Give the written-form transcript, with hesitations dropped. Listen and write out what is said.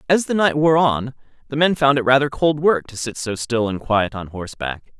As the night wore on, the men found it rather cold work to sit so still and quiet on horseback.